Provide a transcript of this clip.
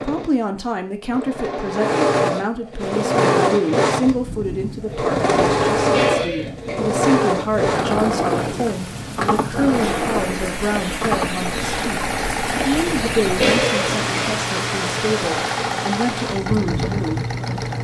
Promptly on time, the counterfeit presenter and mounted policeman Louis single-footed into the park at Chestnut Stadium. With a sinking heart, John started home, with a curling clouds of brown hair on his feet. At the end of the day, Winston sent the Chestnut to the stable and went to Auvergne to move.